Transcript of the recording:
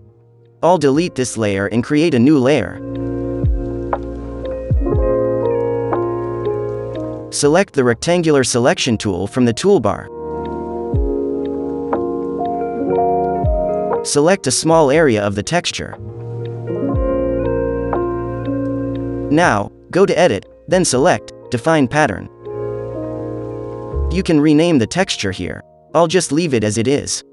I'll delete this layer and create a new layer. Select the rectangular selection tool from the toolbar. Select a small area of the texture. Now, go to Edit, then select Define Pattern. You can rename the texture here. I'll just leave it as it is.